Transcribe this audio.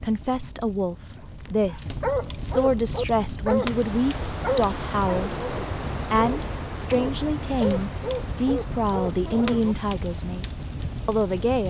confessed a wolf, this, sore distressed when he would weep, doth howl. And, strangely tame, these prowl the Indian tiger's mates, although the gay